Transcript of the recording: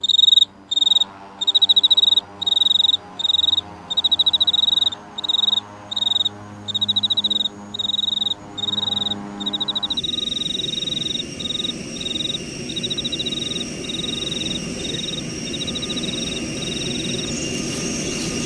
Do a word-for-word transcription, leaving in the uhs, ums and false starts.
(no speech)